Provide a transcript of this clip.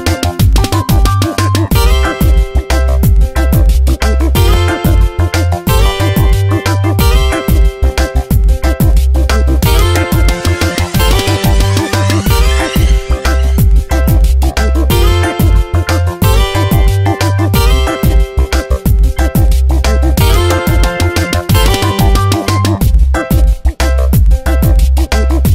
(no speech)